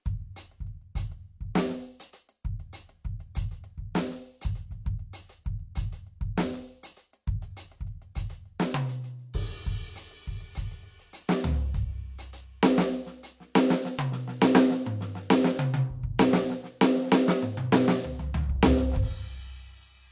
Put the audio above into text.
(no speech)